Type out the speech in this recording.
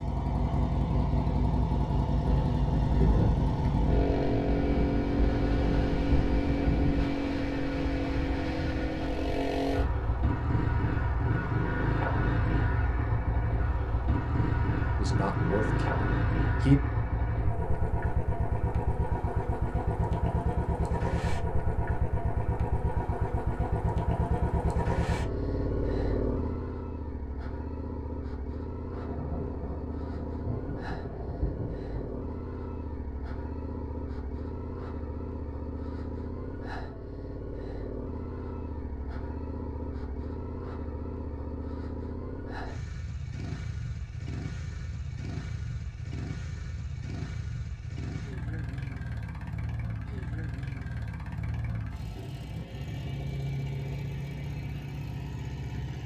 Was not worth killing.